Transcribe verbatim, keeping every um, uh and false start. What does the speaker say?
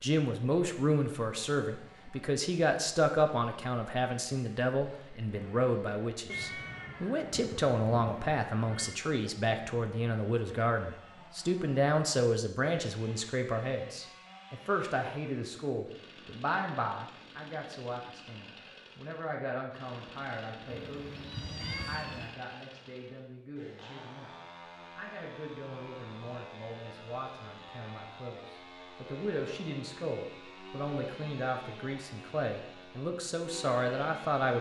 Jim was most ruined for a servant, because he got stuck up on account of having seen the devil and been rode by witches. We went tiptoeing along a path amongst the trees back toward the end of the widow's garden, stooping down so as the branches wouldn't scrape our heads. At first I hated the school, but by and by I got so I could stand it. Whenever I got uncommon tired, I'd play hoops. I when I got next day done me good and cheered me up. I got a good going over in the morning from old Miss Watson on account of my clothes, but the widow, she didn't scold, but only cleaned off the grease and clay, and looked so sorry that I thought I would